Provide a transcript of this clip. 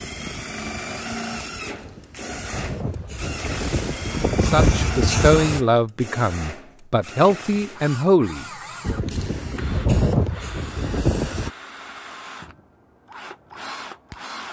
Such bestowing love become, but healthy and holy.